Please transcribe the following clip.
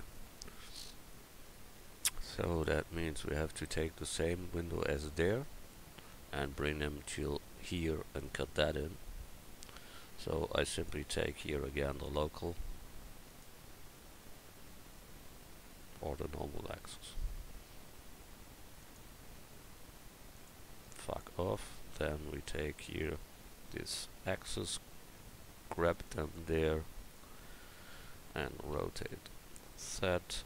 So that means we have to take the same window as there and bring them to here and cut that in. So I simply take here again the local or the normal axis. Fuck off. Then we take here this axis, grab them there and rotate. Set